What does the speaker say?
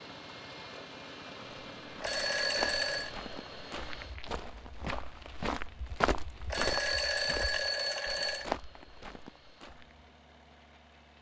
(no speech)